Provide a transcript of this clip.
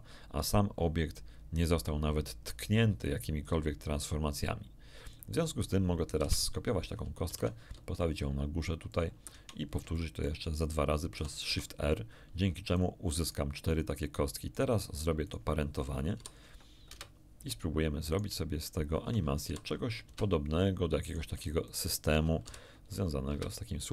a sam obiekt nie został nawet tknięty jakimikolwiek transformacjami. W związku z tym mogę teraz skopiować taką kostkę, postawić ją na górze tutaj i powtórzyć to jeszcze za 2 razy przez Shift R, dzięki czemu uzyskam 4 takie kostki. Teraz zrobię to parentowanie i spróbujemy zrobić sobie z tego animację czegoś podobnego do jakiegoś takiego systemu związanego z takim